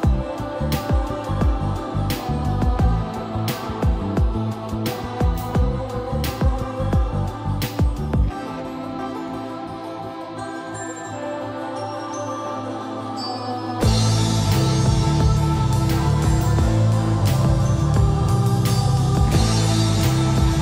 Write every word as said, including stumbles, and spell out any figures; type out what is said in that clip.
(no speech)